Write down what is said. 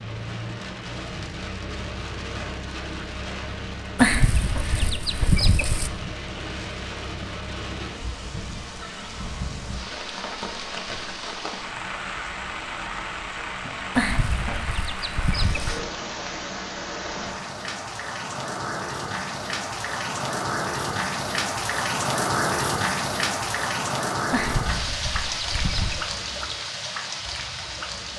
(no speech)